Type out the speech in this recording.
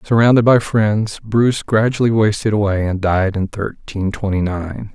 Surrounded by friends, Bruce gradually wasted away and died in 1329.